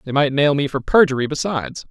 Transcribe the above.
They might nail me for perjury besides.